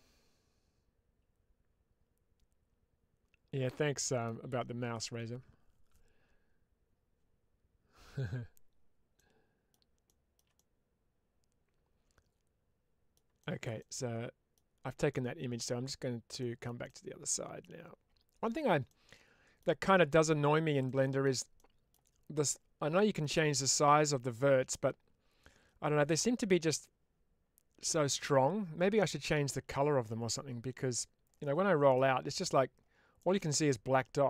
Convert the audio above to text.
Yeah, thanks about the mouse, Razor. Okay, so I've taken that image, so I'm just going to come back to the other side now. One thing that kind of does annoy me in Blender is this. I know you can change the size of the verts, but I don't know, they seem to be just so strong. Maybe I should change the color of them or something, because, you know, when I roll out, it's just like all you can see is black dots.